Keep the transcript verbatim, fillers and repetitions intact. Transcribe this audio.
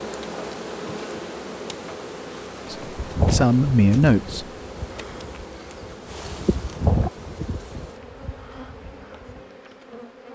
Some mere notes.